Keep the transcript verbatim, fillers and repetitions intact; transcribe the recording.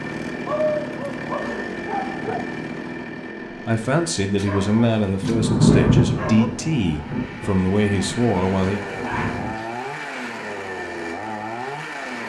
I fancied that he was a man in the first stages of D T, from the way he swore while he